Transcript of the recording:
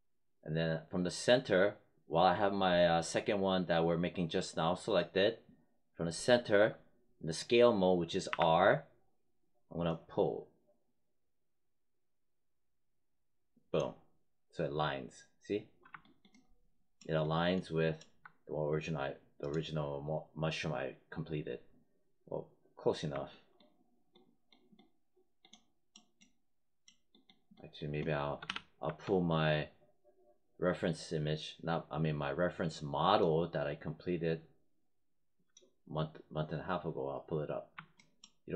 And then from the center, while I have my second one that we're making just now selected, from the center, in the scale mode, which is R, I'm going to pull. Boom. So it aligns. See? It aligns with the original mushroom I completed. Well, close enough. Actually, maybe I'll pull my reference image, my reference model that I completed month and a half ago. I'll pull it up.